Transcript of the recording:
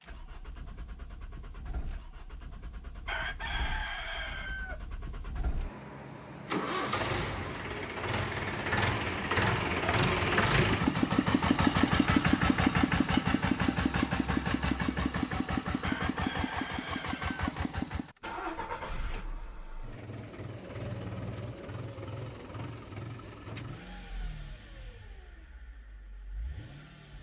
(no speech)